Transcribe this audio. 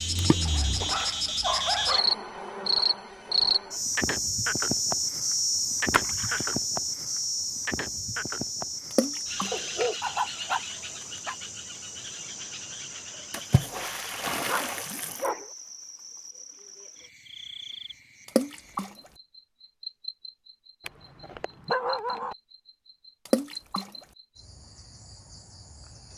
(no speech)